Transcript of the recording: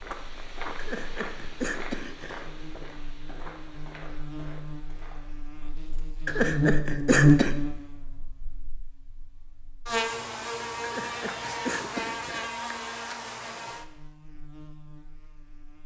(no speech)